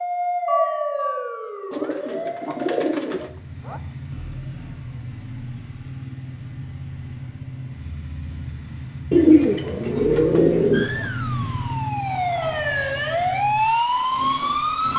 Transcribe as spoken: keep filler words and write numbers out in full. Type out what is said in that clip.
(no speech)